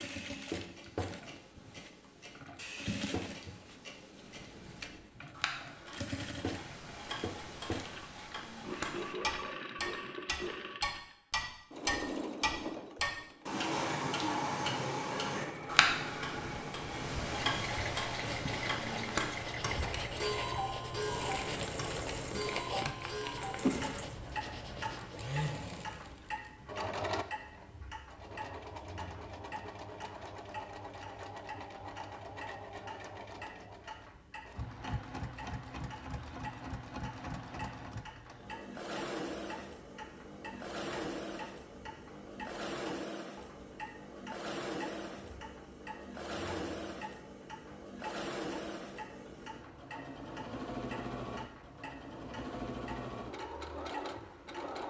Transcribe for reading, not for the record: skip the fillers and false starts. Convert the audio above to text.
(no speech)